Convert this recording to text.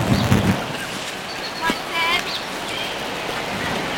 (no speech)